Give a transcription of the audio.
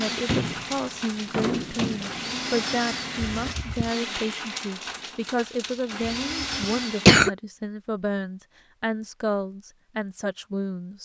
that it would cause him great pain, but that he must bear it patiently, because it was a very wonderful medicine for burns, and scalds, and such wounds.